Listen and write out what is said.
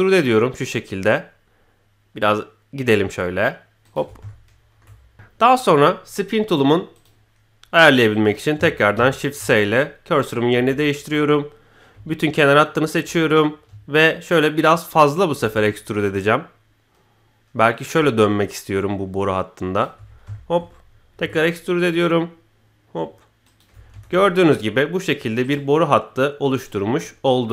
Extrude ediyorum şu şekilde. Biraz gidelim şöyle. Hop. Daha sonra spin tool'umun ayarlayabilmek için tekrardan Shift S ile cursor'umun yerini değiştiriyorum. Bütün kenar hattını seçiyorum. Ve şöyle biraz fazla bu sefer extrude edeceğim. Belki şöyle dönmek istiyorum bu boru hattında. Hop. Tekrar extrude ediyorum. Hop. Gördüğünüz gibi bu şekilde bir boru hattı oluşturmuş oldum.